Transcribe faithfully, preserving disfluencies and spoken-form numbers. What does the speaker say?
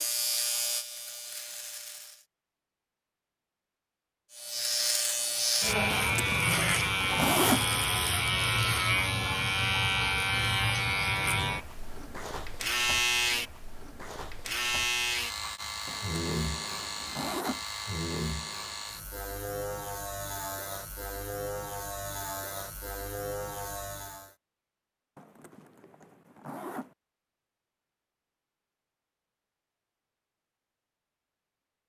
(no speech)